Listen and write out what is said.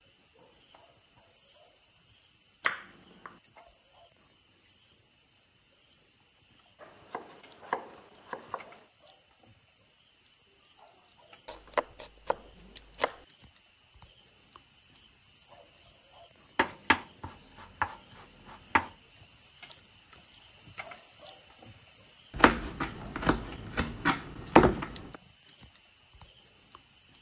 (no speech)